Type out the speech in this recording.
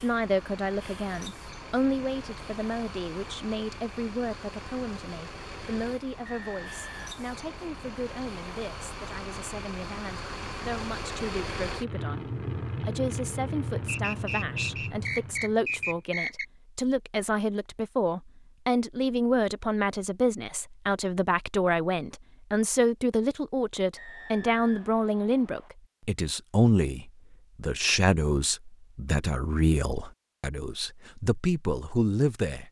Neither could I look again, only waited for the melody which made every word like a poem to me, the melody of her voice. Now taking for good omen this, that I was a 7-year valentine, though much too big for a Cupidon, I chose a 7-foot staff of ash, and fixed a loach fork in it, to look as I had looked before, and leaving word upon matters of business, out of the back door I went, and so through the little orchard, and down the brawling Lynbrook. It is only the shadows that are real shadows, the people who live there,